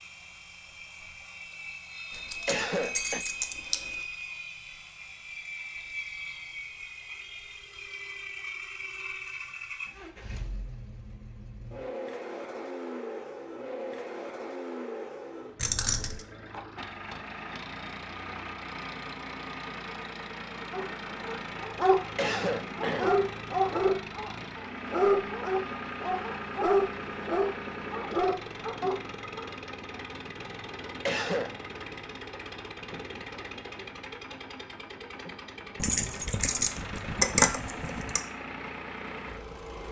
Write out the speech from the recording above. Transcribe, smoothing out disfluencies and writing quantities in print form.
(no speech)